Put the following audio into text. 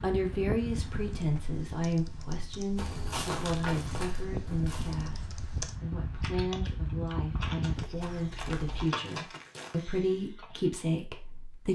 Under various pretenses, I am questioned of what I have suffered in the past and what plans of life I have formed for the future. A pretty keepsake.